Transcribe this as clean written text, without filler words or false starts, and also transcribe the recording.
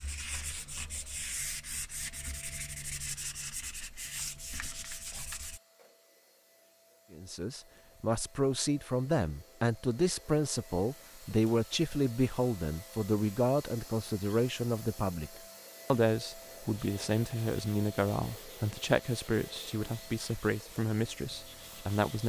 Must proceed from them, and to this principle they were chiefly beholden for the regard and consideration of the public. Valdez would be the same to her as Nina Garral, and to check her spirits she would have to be separated from her mistress, and that was